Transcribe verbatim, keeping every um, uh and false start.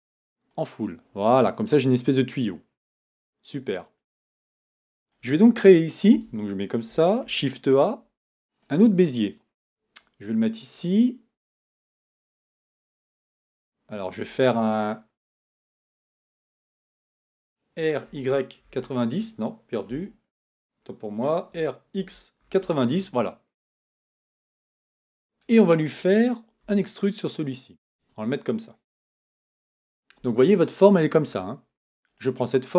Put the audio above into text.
En full. Voilà, comme ça j'ai une espèce de tuyau. Super. Je vais donc créer ici, donc je mets comme ça, Shift A, un autre Bézier. Je vais le mettre ici. Alors je vais faire un R Y quatre-vingt-dix, non, perdu. Tant pour moi, R X quatre-vingt-dix, voilà. Et on va lui faire un extrude sur celui-ci. On va le mettre comme ça. Donc vous voyez, votre forme, elle est comme ça. Hein. Je prends cette forme.